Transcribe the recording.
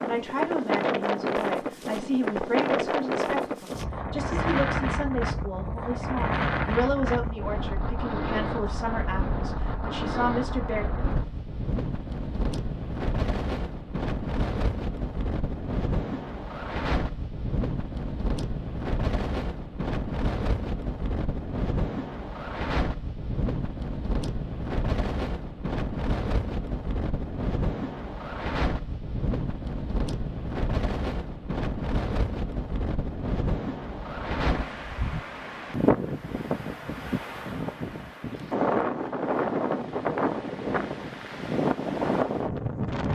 But I try to imagine him as a boy. I see him with great exquisite spectacles, just as he looks in Sunday school, only small. Marilla was out in the orchard picking a handful of summer apples when she saw Mr. Bear.